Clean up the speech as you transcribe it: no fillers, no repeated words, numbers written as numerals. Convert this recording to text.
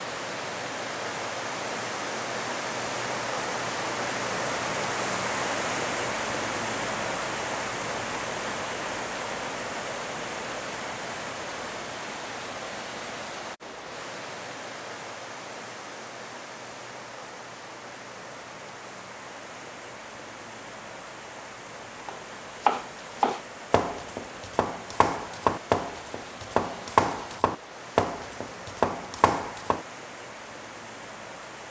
(no speech)